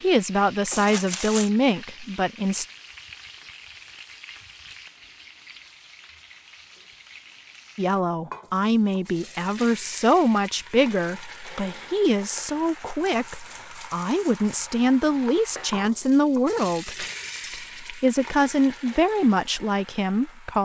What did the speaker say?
He is about the size of Billy Mink, but yellow. I may be ever so much bigger, but he is so quick I wouldn't stand the least chance in the world. Is a cousin very much like him called